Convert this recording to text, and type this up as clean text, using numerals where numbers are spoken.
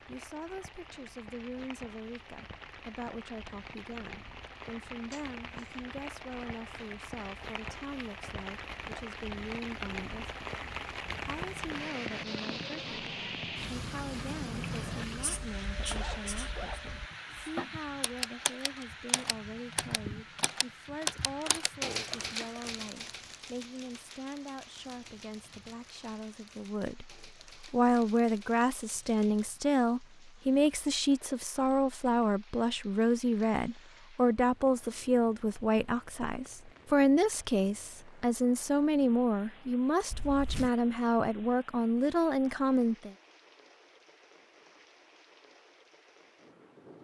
You saw those pictures of the ruins of Arica, about which our talk began, and from them you can guess well enough for yourself what a town looks like which has been ruined by an earthquake. How does he know that we might hurt him? And how again does he not know that we shall not hurt him? See how, where the hair has been already carried, he floods all the slates with yellow light, making them stand out sharp against the black shadows of the wood, while where the grass is standing still, he makes the sheets of sorrel flower blush rosy red, or dapples the field with white ox eyes. For in this case, as in so many more, you must watch Madam How at work on little and common things.